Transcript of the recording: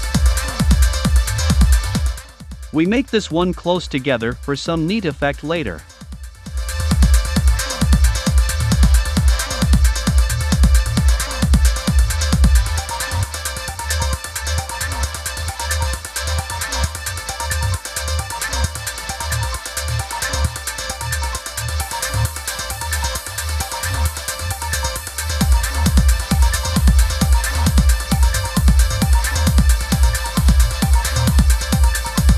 We make this one close together for some neat effect later.